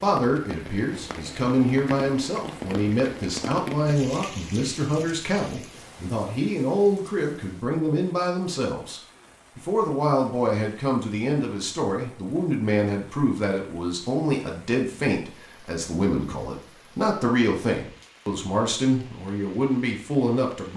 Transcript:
Father, it appears, is coming here by himself when he met this outlying lot of Mr. Hunter's cattle and thought he and old Crib could bring them in by themselves. Before the wild boy had come to the end of his story, the wounded man had proved that it was only a dead faint, as the women call it, not the real thing. Marston, or you wouldn't be fool enough to